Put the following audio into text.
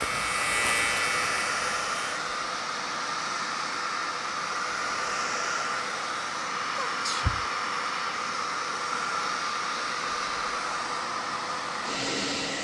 (no speech)